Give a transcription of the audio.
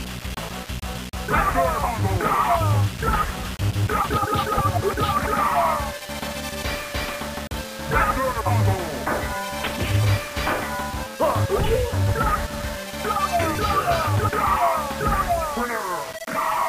(no speech)